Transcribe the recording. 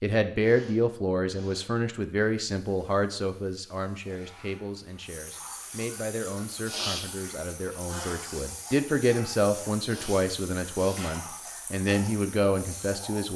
It had bare deal floors and was furnished with very simple hard sofas, armchairs, tables, and chairs, made by their own surf carpenters out of their own birch wood. He did forget himself once or twice within a 12-month, and then he would go and confess to his